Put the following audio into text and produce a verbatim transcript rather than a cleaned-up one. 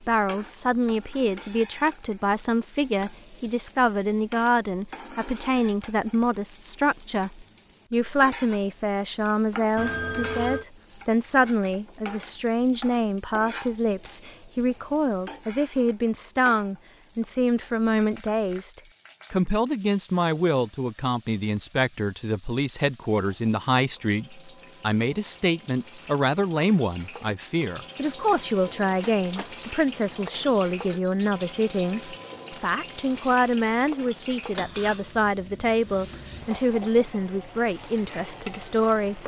Barold suddenly appeared to be attracted by some figure he discovered in the garden appertaining to that modest structure. "You flatter me, fair Charmazel," he said. Then suddenly, as the strange name passed his lips, he recoiled as if he had been stung, and seemed for a moment dazed. Compelled against my will to accompany the inspector to the police headquarters in the High Street, I made a statement, a rather lame one, I fear. "But of course you will try again. The princess will surely give you another sitting." "Fact?" inquired a man who was seated at the other side of the table, and who had listened with great interest to the story.